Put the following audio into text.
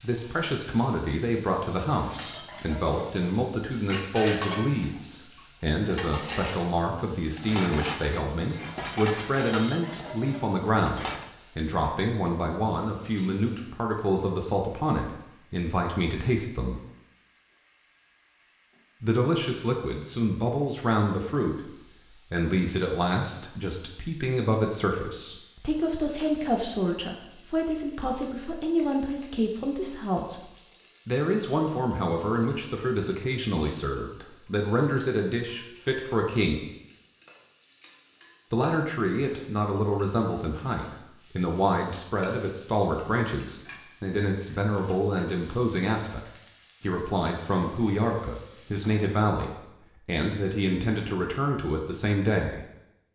This precious commodity they brought to the house, enveloped in multitudinous folds of leaves, and as a special mark of the esteem in which they held me, would spread an immense leaf on the ground, and dropping one by one a few minute particles of the salt upon it, invite me to taste them. The delicious liquid soon bubbles round the fruit, and leaves it at last just peeping above its surface. Take off those handcuffs, soldier, for it is impossible for anyone to escape from this house. There is one form, however, in which the fruit is occasionally served, that renders it a dish fit for a king. The latter tree it not a little resembles in height, in the wide spread of its stalwart branches, and in its venerable and imposing aspect. He replied from Huiarca, his native valley, and that he intended to return to it the same day.